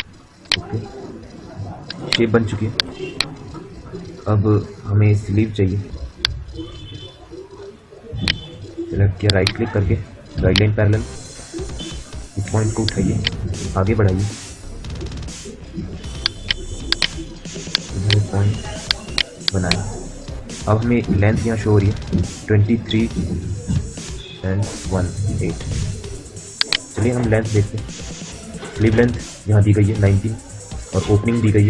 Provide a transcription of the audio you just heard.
Okay, shape बन चुकी है। अब हमें स्लीव चाहिए। सेलेक्ट किया, राइट क्लिक करके गाइडलाइन पैरेलल, इस पॉइंट को उठाइए, आगे बढ़ाइए, इधर पॉइंट बनाए। अब हमें लेंथ यहाँ शो हो रही है 23.18। चलिए हम लेंथ देखते हैं। स्लीव लेंथ यहाँ दी गई है 19 और ओपनिंग दी गई है